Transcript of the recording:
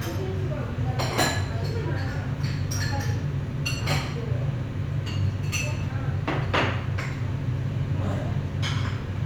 (no speech)